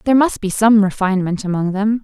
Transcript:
There must be some refinement among them.